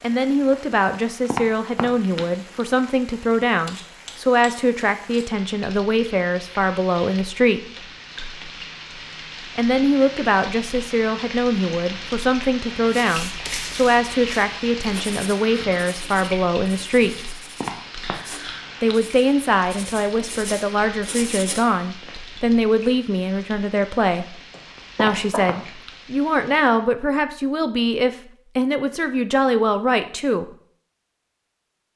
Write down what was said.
And then he looked about just as Cyril had known he would, for something to throw down, so as to attract the attention of the wayfarers far below in the street. And then he looked about just as Cyril had known he would, for something to throw down, so as to attract the attention of the wayfarers far below in the street. They would stay inside until I whispered that the larger creature had gone. Then they would leave me and return to their play. Now she said, "You aren't now, but perhaps you will be if... and it would serve you jolly well right, too."